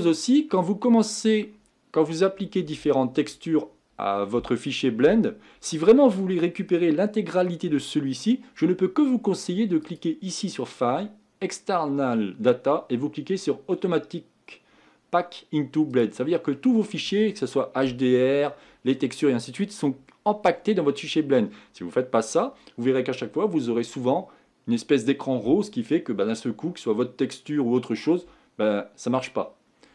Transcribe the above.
Aussi, quand vous appliquez différentes textures à votre fichier Blend, si vraiment vous voulez récupérer l'intégralité de celui-ci, je ne peux que vous conseiller de cliquer ici sur File, External Data, et vous cliquez sur Automatic Pack into Blend. Ça veut dire que tous vos fichiers, que ce soit HDR, les textures et ainsi de suite, sont empaquetés dans votre fichier Blend. Si vous ne faites pas ça, vous verrez qu'à chaque fois, vous aurez souvent une espèce d'écran rose qui fait que d'un seul coup, que ce soit votre texture ou autre chose, ça ne marche pas.